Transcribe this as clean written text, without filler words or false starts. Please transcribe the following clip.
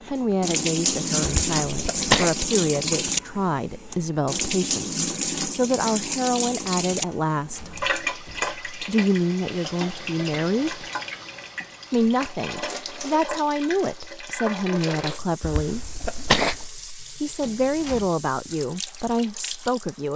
Henrietta gazed at her in silence for a period which tried Isabel's patience, so that our heroine added at last, "Do you mean that you're going to be married?" "Mean nothing. That's how I knew it," said Henrietta cleverly. "He said very little about you, but I spoke of you